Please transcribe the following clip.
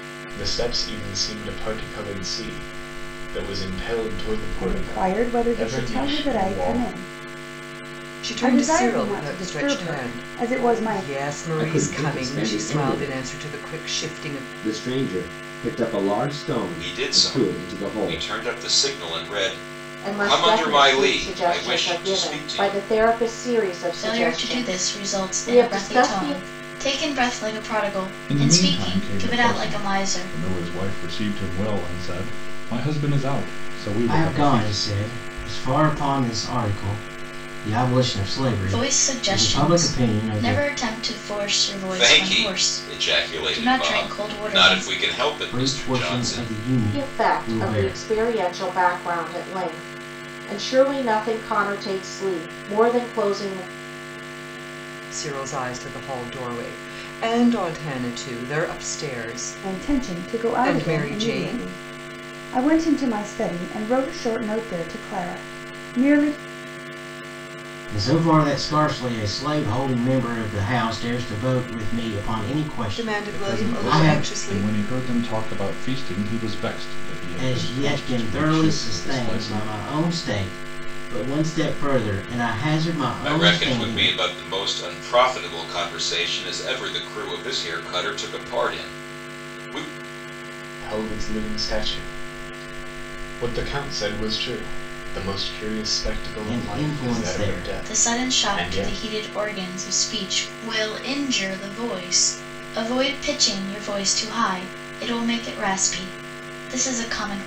The steps even seemed a party-colored sea that was impelled toward the portico. I inquired whether he should tell her that I had come in. She turned to Cyril with outstretched hand. As it was my... Yes, Marie's coming, she smiled in answer to the quick shifting of... The stranger picked up a large stone. He did so. Threw it into the hole. He turned up the signal and read, "Come under my lead. I wish to speak to you." By the therapist's series of suggestions. Failure to do this results in a breathy tone. Take in breath like a prodigal. In speaking, give it out like a miser. And though his wife received him well and said, "My husband is out, so we will..." "I have gone," he said, "as far upon this article, the abolition of slavery, voice suggestions. Public opinion of never attempt to force your voice on horse. Ejaculated do not drink cold water. Not if we can help it, Mr. Johnson. The effect of the experiential background at length, and surely nothing connotates sleep more than closing Cyril's eyes to the hall doorway. And Aunt Hannah, too. They're upstairs. My intention to go out and again Mary Jane. I went into my study and wrote a short note there to Clara. Merely... And so far that scarcely a slave-holding member of the House dares to vote with me upon any question. Demanded William a little anxiously. And when he heard them talk about feasting, he was vexed that he had as yet been thoroughly sustained by my own state. But one step further, and I hazard my own I reckon it would be about the most unprofitable conversation as ever the crew of this here cutter took a part in. We held its living statue. What the Count said was true. The most curious spectacle in life is that of death. The sudden shock to the heated organs of speech will injure the voice. Avoid pitching your voice too high. It will make it raspy. This is a common